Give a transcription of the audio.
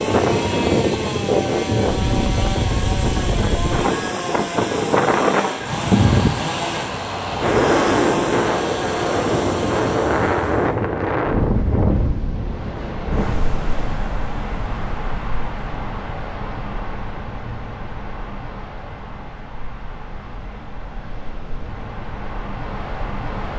(no speech)